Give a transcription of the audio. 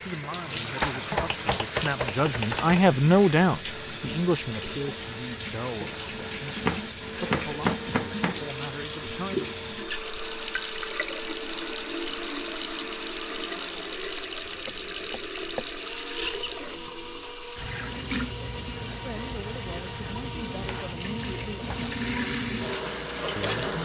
To the mind that is accustomed to snap judgments, I have no doubt the Englishman appears to be dull of expression, but the philosophy of the whole matter is absurd.